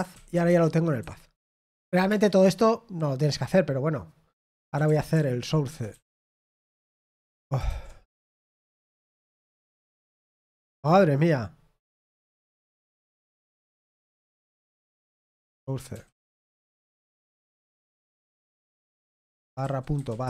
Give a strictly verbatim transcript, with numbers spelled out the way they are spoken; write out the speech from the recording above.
y ahora ya lo tengo en el Path. Realmente todo esto no lo tienes que hacer, pero bueno. Ahora voy a hacer el source. Oh. Madre mía. Source. Barra punto path.